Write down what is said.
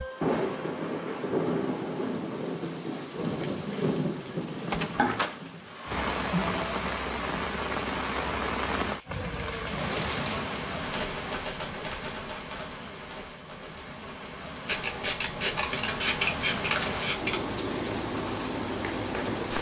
(no speech)